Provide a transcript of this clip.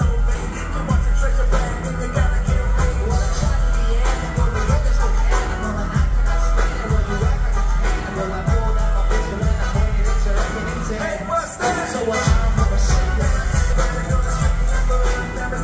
(no speech)